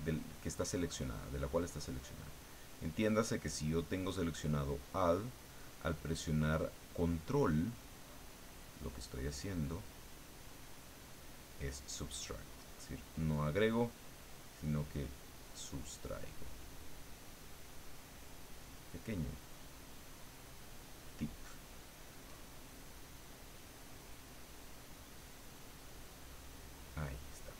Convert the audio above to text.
que está seleccionada, de la cual está seleccionada. Entiéndase que si yo tengo seleccionado Add, al presionar Control, lo que estoy haciendo es Subtract, es decir, no agrego, sino que sustraigo. Pequeño tip. Ahí está.